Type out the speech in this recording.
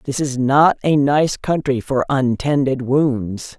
This is not a nice country for untended wounds.